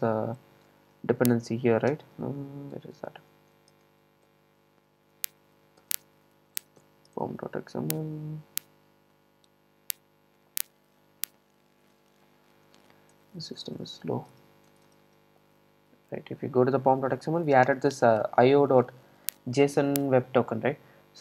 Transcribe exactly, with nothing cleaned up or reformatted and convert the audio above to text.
the dependency here, right? Um, where is that? Form.xml. The system is slow. Right, if you go to the pom.xml, we added this uh, io.json web token, right?